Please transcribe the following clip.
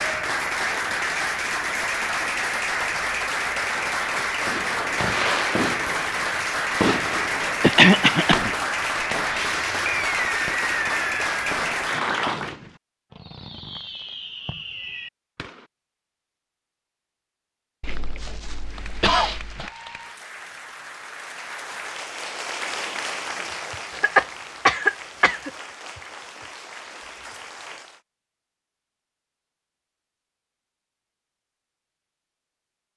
(no speech)